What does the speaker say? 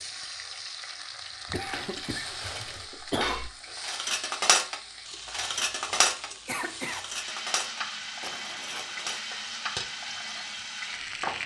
(no speech)